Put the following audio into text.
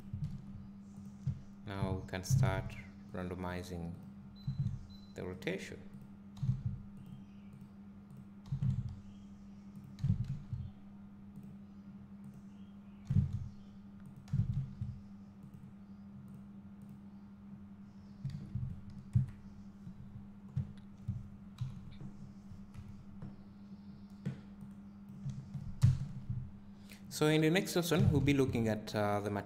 Now we can start randomizing the rotation. So in the next lesson, we'll be looking at the